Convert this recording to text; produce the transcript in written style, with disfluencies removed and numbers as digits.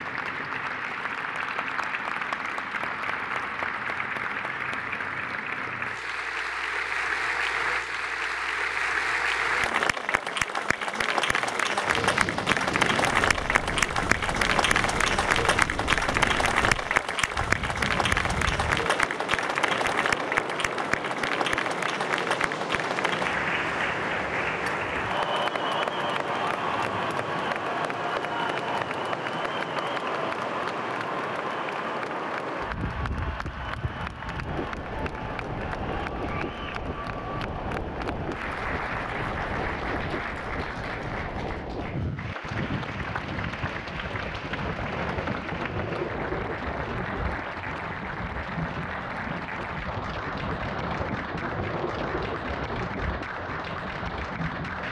(no speech)